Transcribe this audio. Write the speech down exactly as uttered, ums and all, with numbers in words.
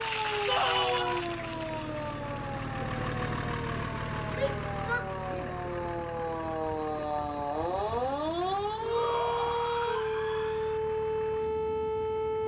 (no speech)